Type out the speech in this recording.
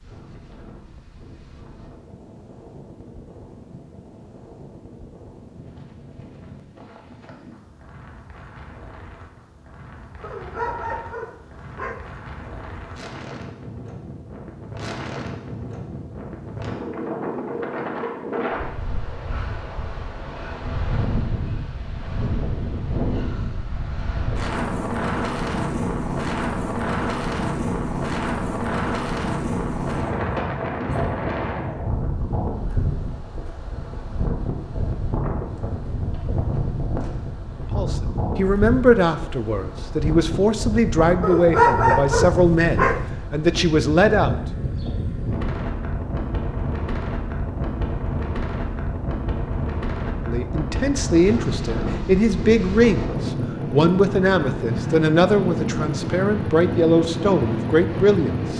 He remembered afterwards that he was forcibly dragged away from her by several men, and that she was led out. Intensely interested in his big rings, one with an amethyst and another with a transparent bright yellow stone of great brilliance.